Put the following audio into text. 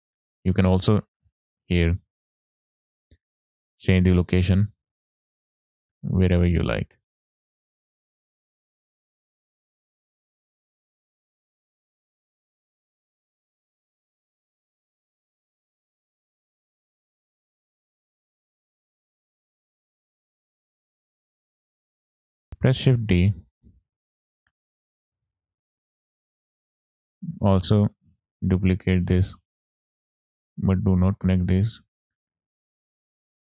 You can also here change the location wherever you like. Press Shift D. Also duplicate this, but do not connect this.